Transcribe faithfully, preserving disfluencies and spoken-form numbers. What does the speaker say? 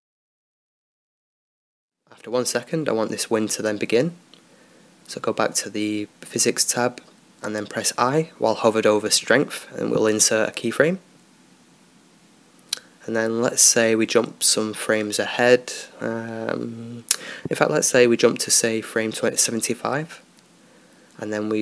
After one second, I want this wind to then begin. So go back to the Physics tab and then press I while hovered over Strength, and we'll insert a keyframe. And then let's say we jump some frames ahead. Um, in fact, let's say we jump to say frame seventy-five, and then we